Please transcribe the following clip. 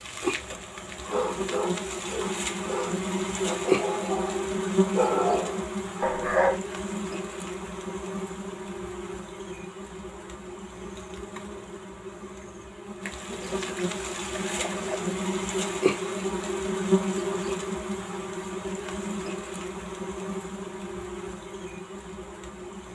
(no speech)